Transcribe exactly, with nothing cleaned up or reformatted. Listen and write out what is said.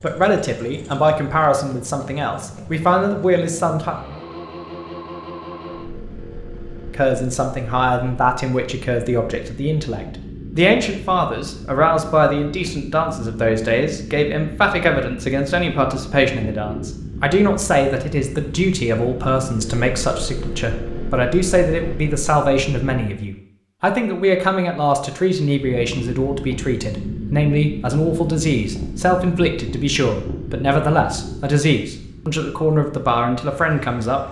But relatively, and by comparison with something else, we find that the wheel is sometimes occurs in something higher than that in which occurs the object of the intellect. The ancient fathers, aroused by the indecent dances of those days, gave emphatic evidence against any participation in the dance. I do not say that it is the duty of all persons to make such signature, but I do say that it would be the salvation of many of you. I think that we are coming at last to treat inebriation as it ought to be treated, namely, as an awful disease, self-inflicted to be sure, but nevertheless, a disease. Punch at the corner of the bar until a friend comes up,